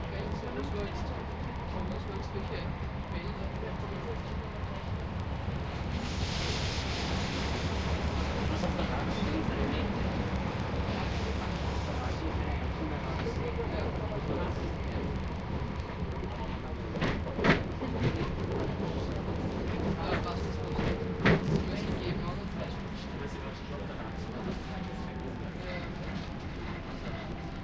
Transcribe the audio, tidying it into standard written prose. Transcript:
(no speech)